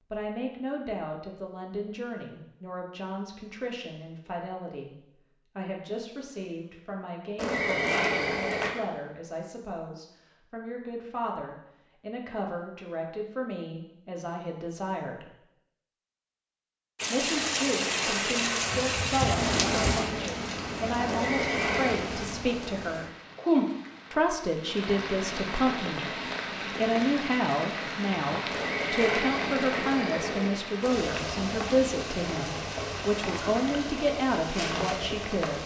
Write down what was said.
But I make no doubt of the London journey, nor of John's contrition and fidelity. I have just received from my Gainsborough friend another letter, as I suppose, from your good father, in a cover directed for me, as I had desired. Mrs. Jewkes continues still sullen in her nature, and I am almost afraid to speak to her. Trusted she did this to pump me, and I knew how, now, to account for her kindness to Mr. Williams and her visit to him, which was only to get out of him what she could.